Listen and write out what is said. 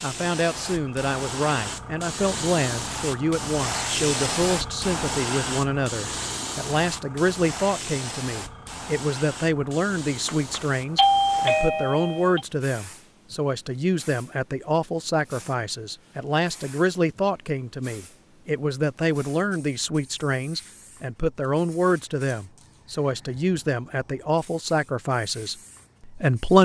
I found out soon that I was right, and I felt glad, for you at once showed the fullest sympathy with one another. At last a grisly thought came to me. It was that they would learn these sweet strains and put their own words to them, so as to use them at the awful sacrifices. At last a grisly thought came to me. It was that they would learn these sweet strains and put their own words to them, so as to use them at the awful sacrifices, and plunge